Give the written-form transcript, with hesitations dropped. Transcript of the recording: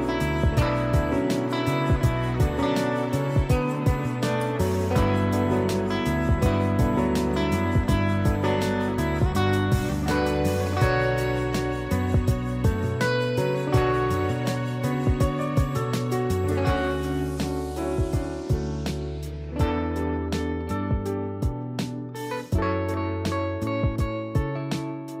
(no speech)